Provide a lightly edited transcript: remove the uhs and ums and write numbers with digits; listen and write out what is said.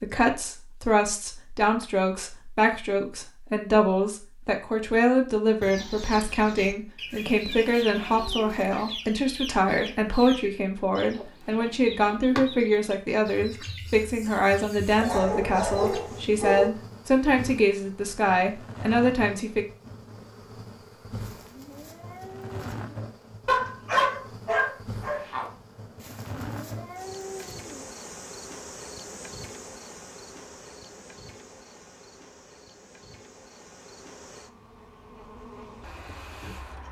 The cuts, thrusts, downstrokes, backstrokes, and doubles that Corchuelo delivered were past counting and came thicker than hops or hail. Interest retired, and poetry came forward, and when she had gone through her figures like the others, fixing her eyes on the damsel of the castle, she said, "Sometimes he gazes at the sky, and other times he